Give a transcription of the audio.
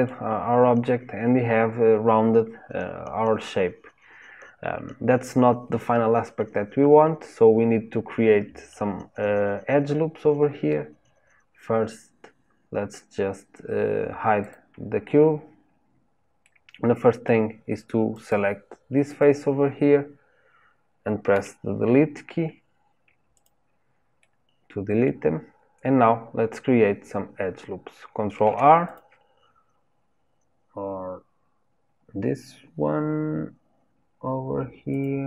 our object and we have rounded our shape. That's not the final aspect that we want, so we need to create some edge loops over here. First, let's just hide the cube. And the first thing is to select this face over here and press the delete key to delete them. And now let's create some edge loops. Ctrl R, or this one over here.